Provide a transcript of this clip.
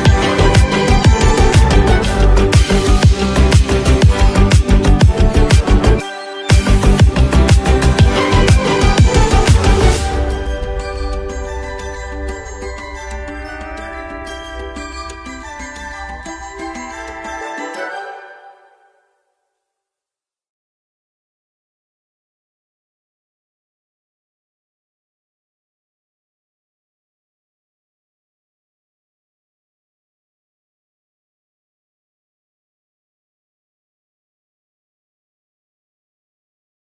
(no speech)